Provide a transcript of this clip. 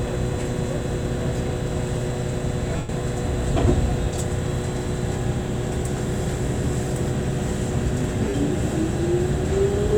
(no speech)